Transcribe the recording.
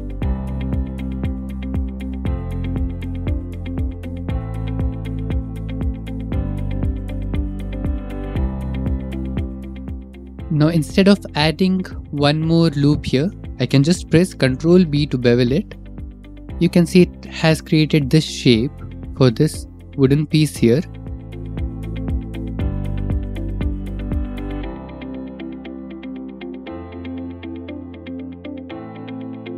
Now instead of adding one more loop here, I can just press Ctrl B to bevel it. You can see it has created this shape for this wooden piece here.